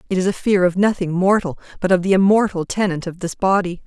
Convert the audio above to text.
It is a fear of nothing mortal, but of the immortal tenant of this body.